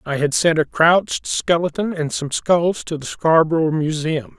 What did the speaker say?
I had sent a crouched skeleton and some skulls to the Scarborough Museum.